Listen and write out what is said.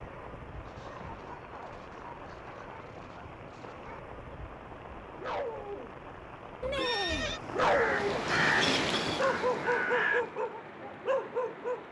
(no speech)